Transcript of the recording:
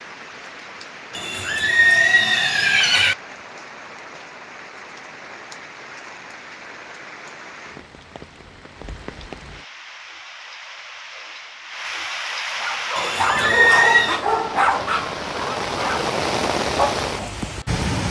(no speech)